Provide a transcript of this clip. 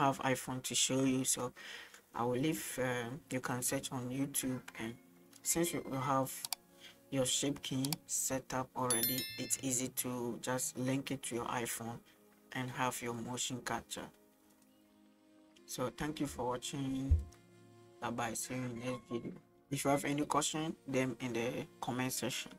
have iPhone to show you, so I will leave you can search on YouTube, and since you have your shape key set up already, it's easy to just link it to your iPhone and have your motion capture. So thank you for watching. Bye bye, see you in the next video. If you have any question, them in the comment section.